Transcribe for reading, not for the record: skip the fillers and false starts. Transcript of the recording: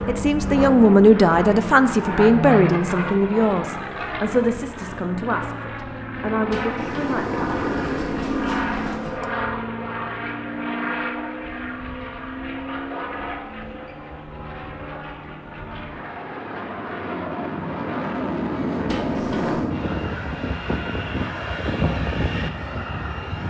It seems the young woman who died had a fancy for being buried in something of yours, and so the sisters come to ask for it, and I was looking for my